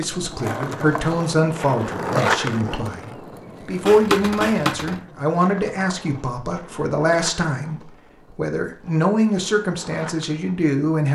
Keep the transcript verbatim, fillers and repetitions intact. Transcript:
Her voice was clear, her tones unfaltering as she replied, "Before giving my answer, I wanted to ask you, Papa, for the last time, whether, knowing the circumstances as you do and